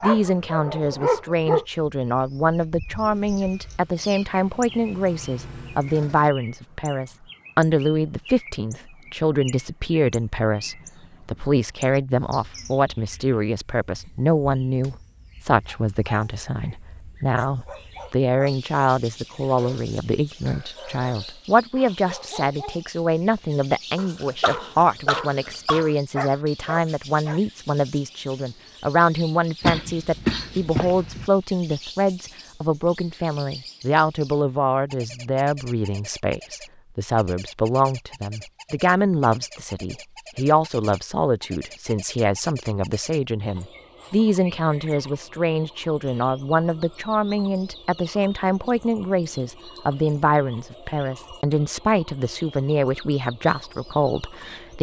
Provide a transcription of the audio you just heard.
These encounters with strange children are one of the charming and at the same time poignant graces of the environs of Paris. Under Louis XV, children disappeared in Paris. The police carried them off for what mysterious purpose no one knew. Such was the countersign. Now, the erring child is the corollary of the ignorant child. What we have just said takes away nothing of the anguish of heart which one experiences every time that one meets one of these children, around whom one fancies that he beholds floating the threads of a broken family. The outer boulevard is their breathing space. The suburbs belong to them. The gamin loves the city. He also loves solitude, since he has something of the sage in him. These encounters with strange children are one of the charming and at the same time poignant graces of the environs of Paris. And in spite of the souvenir which we have just recalled,